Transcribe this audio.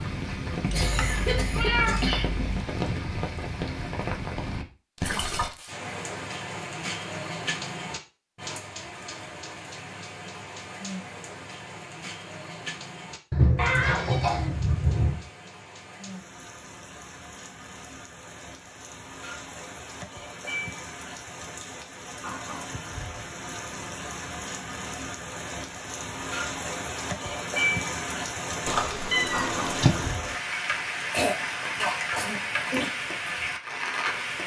(no speech)